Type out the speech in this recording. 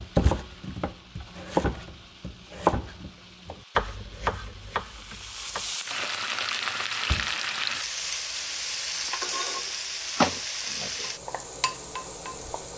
(no speech)